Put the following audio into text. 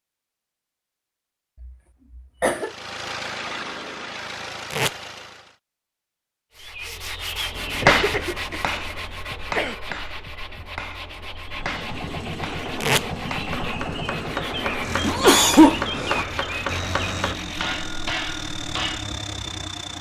(no speech)